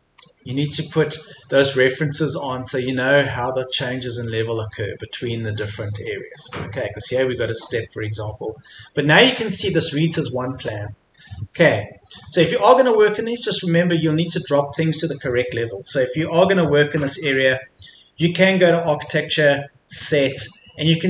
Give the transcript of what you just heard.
you need to put those references on so you know how the changes in level occur between the different areas. Okay, because here we've got a step, for example. But now you can see this reads as one plan. Okay, so if you are going to work in these, just remember you'll need to drop things to the correct level. So if you are going to work in this area, you can go to architecture, set, and you can